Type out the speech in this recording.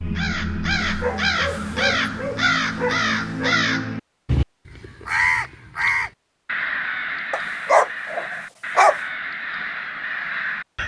(no speech)